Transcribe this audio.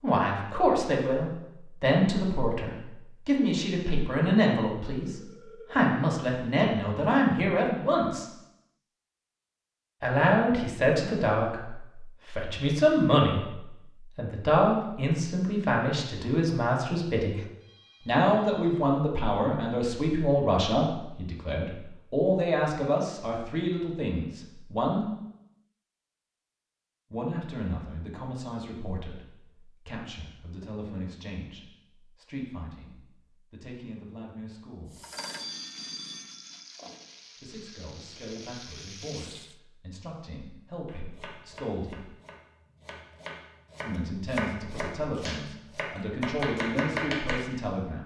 Why, of course they will. Then to the porter. Give me a sheet of paper and an envelope, please. I must let Ned know that I'm here at once. Aloud he said to the dog, Fetch me some money. And the dog instantly vanished to do his master's bidding. Now that we've won the power and are sweeping all Russia, he declared, all they ask of us are 3 little things. 1. One after another, the commissars reported. Capture of the telephone exchange, street fighting, the taking of the Vladimir school. The 6 girls scurried backward and forward, instructing, helping, scolding. It was intended to put the telephones under control of the no street post and telegram.